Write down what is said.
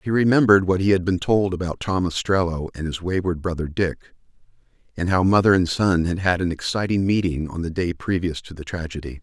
He remembered what he had been told about Tom Ostrello and his wayward brother Dick, and how mother and son had had an exciting meeting on the day previous to the tragedy.